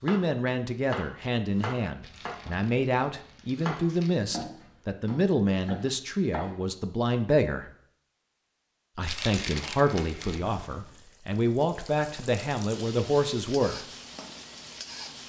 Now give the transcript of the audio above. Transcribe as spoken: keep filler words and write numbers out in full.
Three men ran together, hand in hand, and I made out, even through the mist, that the middle man of this trio was the blind beggar. I thanked him heartily for the offer, and we walked back to the hamlet where the horses were.